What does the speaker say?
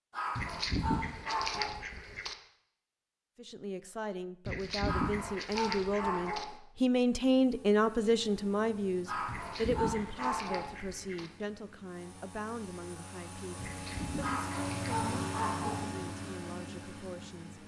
Sufficiently exciting, but without evincing any bewilderment, he maintained, in opposition to my views, that it was impossible to proceed. Gentle kind abound among the high peaks, but he still saw much activity in larger proportions.